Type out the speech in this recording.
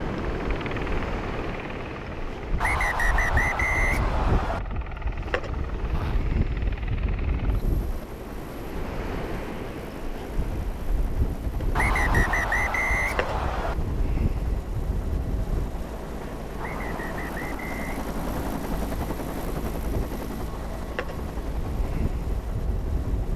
(no speech)